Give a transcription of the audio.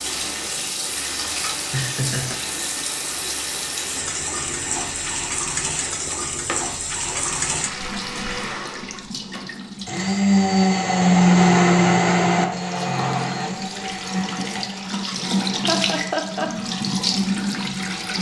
(no speech)